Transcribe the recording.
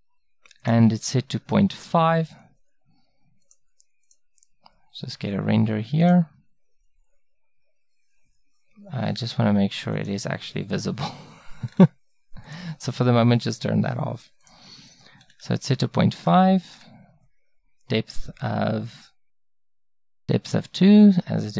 and it's set to 0.5. Just get a render here. I just want to make sure it is actually visible. So for the moment, just turn that off. So it's set to 0.5, depth of 2, as it